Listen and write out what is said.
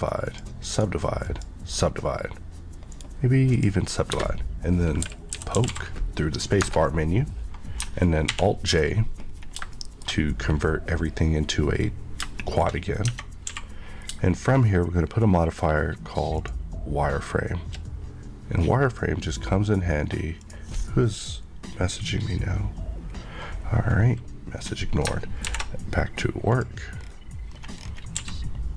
subdivide, subdivide, maybe even subdivide, and then poke through the spacebar menu, and then Alt-J to convert everything into a quad again. And from here, we're going to put a modifier called wireframe. And wireframe just comes in handy. Who's messaging me now? All right, message ignored. Back to work.